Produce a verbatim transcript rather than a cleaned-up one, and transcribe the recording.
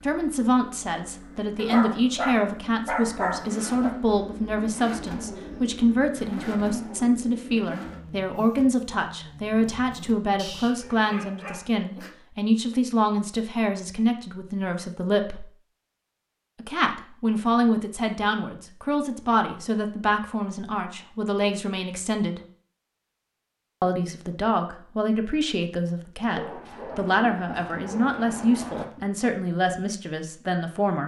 German savant says that at the end of each hair of a cat's whiskers is a sort of bulb of nervous substance which converts it into a most sensitive feeler. They are organs of touch. They are attached to a bed of close glands under the skin, and each of these long and stiff hairs is connected with the nerves of the lip. A cat, when falling with its head downwards, curls its body so that the back forms an arch, while the legs remain extended. Qualities of the dog, while they depreciate those of the cat. The latter, however, is not less useful, and certainly less mischievous, than the former.